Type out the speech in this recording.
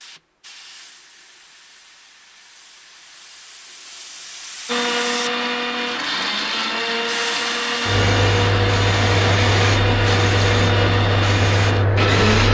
(no speech)